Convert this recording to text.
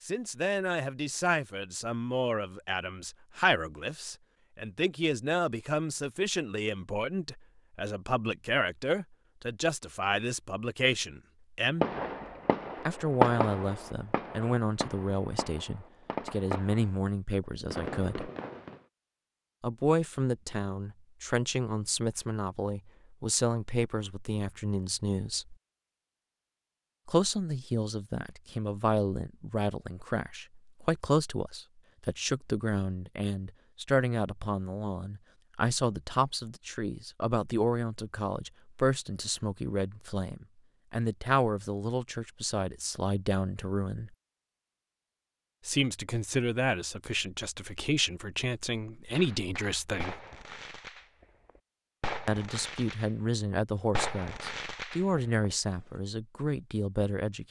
Since then I have deciphered some more of Adam's hieroglyphs, and think he has now become sufficiently important as a public character to justify this publication. After a while I left them and went on to the railway station to get as many morning papers as I could. A boy from the town, trenching on Smith's Monopoly, was selling papers with the afternoon's news. Close on the heels of that came a violent, rattling crash, quite close to us, that shook the ground, and, starting out upon the lawn, I saw the tops of the trees about the Oriental College burst into smoky red flame, and the tower of the little church beside it slide down into ruin. Seems to consider that a sufficient justification for chancing any dangerous thing. That a dispute had risen at the Horse Guards. The ordinary sapper is a great deal better educated